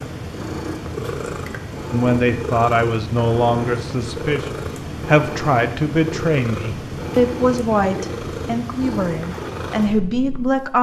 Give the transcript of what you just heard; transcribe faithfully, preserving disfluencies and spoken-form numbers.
when they thought I was no longer suspicious, have tried to betray me. It was white and quivering, and her big black